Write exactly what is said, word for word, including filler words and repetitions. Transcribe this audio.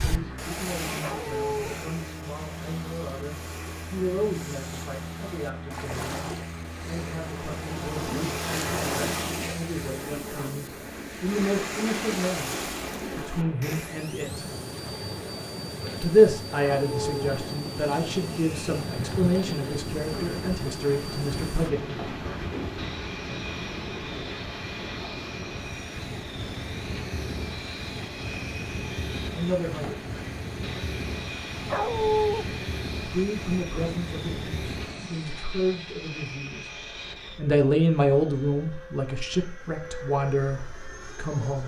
You're always left to fight. Probably after today. Don't have to fuck everybody what comes in the most innocent manner between him and it. To this, I added the suggestion that I should give some explanation of his character and history to Mister Puckett. Another hundred. Free from the presence of the beast, being purged of the disease, and I lay in my old room like a shipwrecked wanderer come home.